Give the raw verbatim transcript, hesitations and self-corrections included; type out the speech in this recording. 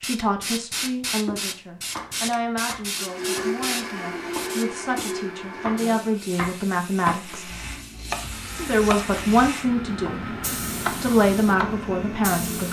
She taught history and literature, and I imagined girls with more intimate with such a teacher than they ever do with the mathematics. There was but one thing to do, to lay the matter before the parents of the